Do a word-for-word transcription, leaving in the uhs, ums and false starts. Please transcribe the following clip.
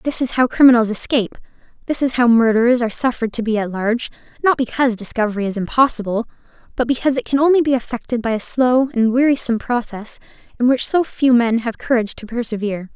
This is how criminals escape. This is how murderers are suffered to be at large, not because discovery is impossible, but because it can only be effected by a slow and wearisome process in which so few men have courage to persevere.